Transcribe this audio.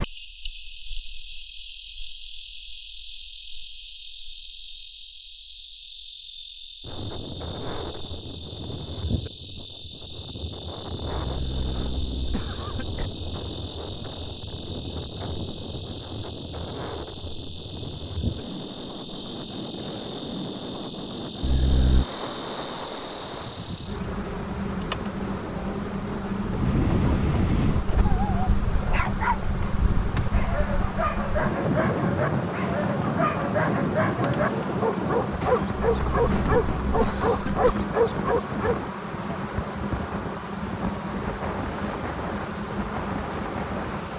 (no speech)